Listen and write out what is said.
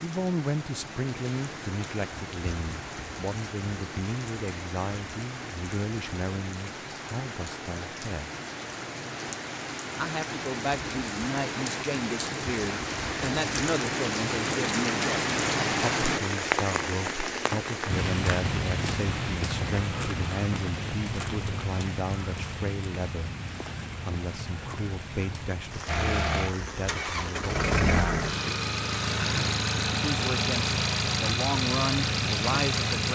Yvonne went to sprinkling the neglected lane, wondering with mingled anxiety and girlish merriment how Gustav fared. I have to go back to the night Miss Jane disappeared, and that's another trouble they said in their chapter. Happily Gustav broke, dotted here and there to add safety and strength to the hands and feet that were to climb down that frail ladder, unless some cruel fate dashed the poor boy dead upon the rocky ground. These were against the long run, the rise of the